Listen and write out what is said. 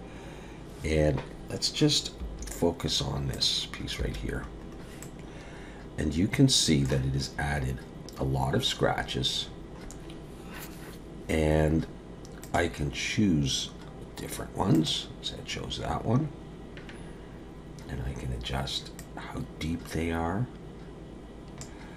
And let's just focus on this piece right here. And you can see that it has added a lot of scratches, and I can choose different ones. So I chose that one, and I can adjust how deep they are.